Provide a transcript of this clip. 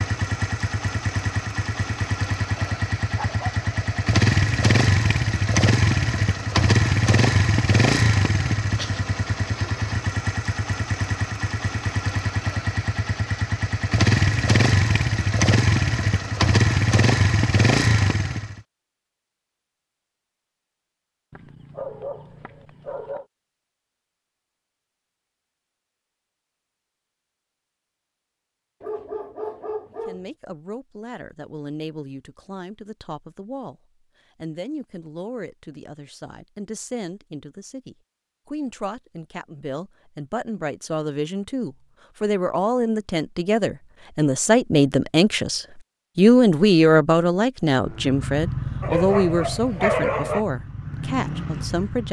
Can make a rope ladder that will enable you to climb to the top of the wall, and then you can lower it to the other side and descend into the city. Queen Trot and Cap'n Bill and Button Bright saw the vision too, for they were all in the tent together, and the sight made them anxious. You and we are about alike now, Jimfred, although we were so different before. Cat on some projection.